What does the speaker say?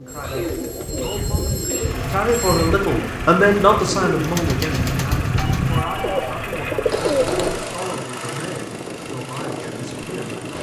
Try for a little, and then not the silent moan again.